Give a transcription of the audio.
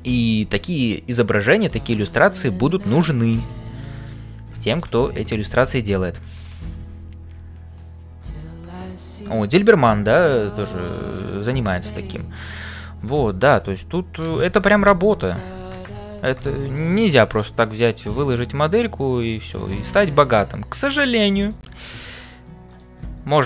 И такие изображения, такие иллюстрации будут нужны тем, кто эти иллюстрации делает. О, Дильберман, да, тоже занимается таким. Вот, да, то есть тут это прям работа. Это нельзя просто так взять, выложить модельку и все, и стать богатым. К сожалению.